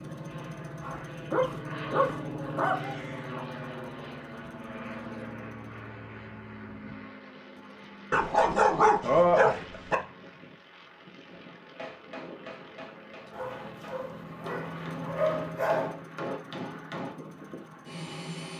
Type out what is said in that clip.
Oh.